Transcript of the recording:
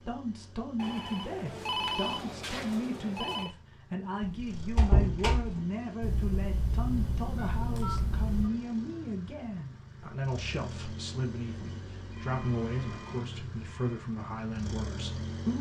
Don't stone me to death. Don't stone me to death. And I'll give you my word never to let Tom Totherhouse come near me again. And then I'll shelf, slid beneath me, dropping away as my course took me further from the highland waters.